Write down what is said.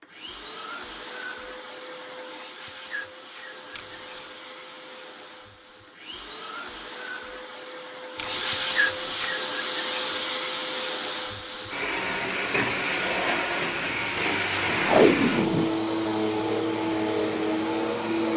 (no speech)